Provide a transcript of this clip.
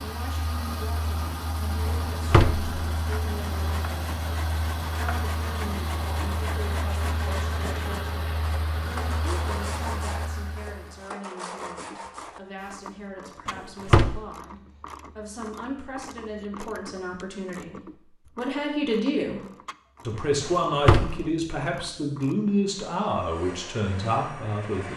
Vast inheritance, perhaps misapplied, of some unprecedented importance and opportunity. What have you to do? Depressed one, I think it is perhaps the gloomiest hour which turns up out of